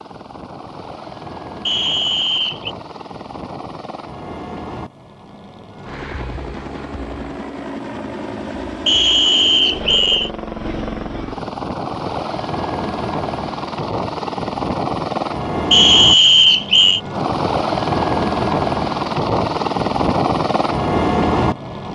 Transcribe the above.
(no speech)